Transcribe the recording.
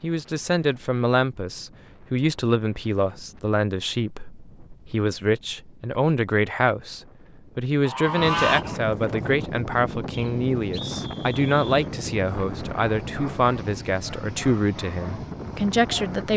He was descended from Melampus, who used to live in Pylos, the land of sheep. He was rich and owned a great house, but he was driven into exile by the great and powerful King Neleus. I do not like to see a host either too fond of his guest or too rude to him. Conjectured that they